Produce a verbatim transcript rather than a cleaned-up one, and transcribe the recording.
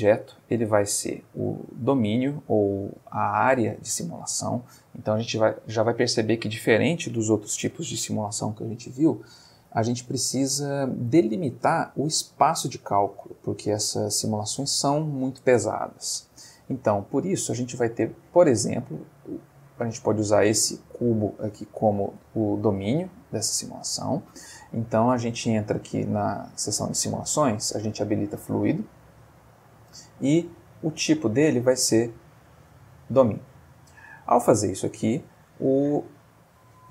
objeto ele vai ser o domínio ou a área de simulação. Então a gente vai, já vai perceber que, diferente dos outros tipos de simulação que a gente viu, a gente precisa delimitar o espaço de cálculo, porque essas simulações são muito pesadas. Então, por isso, a gente vai ter, por exemplo, a gente pode usar esse cubo aqui como o domínio dessa simulação. Então a gente entra aqui na seção de simulações, a gente habilita fluido, e o tipo dele vai ser domínio. Ao fazer isso aqui, o